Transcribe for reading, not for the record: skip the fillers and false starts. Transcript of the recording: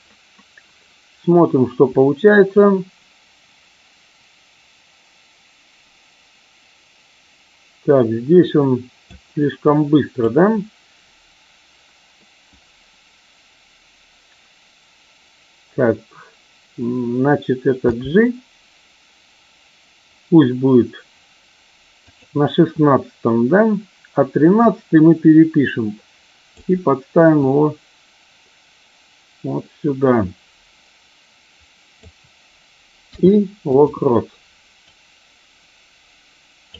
Смотрим, что получается. Так, здесь он слишком быстро, да? Так, значит, это G. Пусть будет на 16-м, да? А 13-й мы перепишем и подставим его вот сюда. И локрот.